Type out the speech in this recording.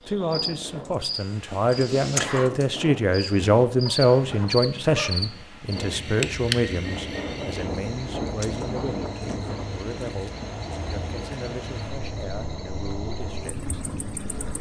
Two artists of Boston, tired of the atmosphere of their studios, resolved themselves in joint session into spiritual mediums, as a means of raising the wind from a level and of getting a little fresh air in a rural district.